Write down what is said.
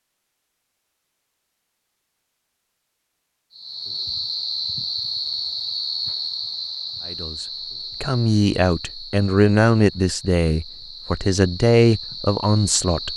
Idols, come ye out, and renown it this day, for 'tis a day of onslaught.